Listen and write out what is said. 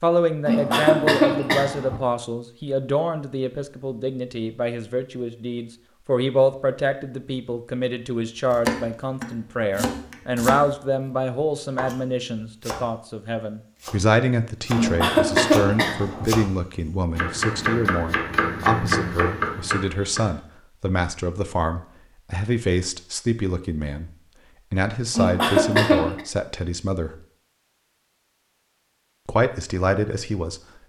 Following the example of the blessed apostles, he adorned the episcopal dignity by his virtuous deeds, for he both protected the people committed to his charge by constant prayer, and roused them by wholesome admonitions to thoughts of heaven. Presiding at the tea tray was a stern, forbidding-looking woman of 60 or more. Opposite her was seated her son, the master of the farm, a heavy-faced, sleepy-looking man, and at his side, facing the door, sat Teddy's mother. Quite as delighted as he was,